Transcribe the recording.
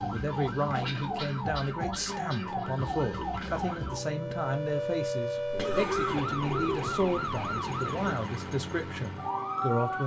With every rhyme he came down a great stamp upon the floor, cutting at the same time their faces, executing indeed a sword dance of the wildest description. Garottin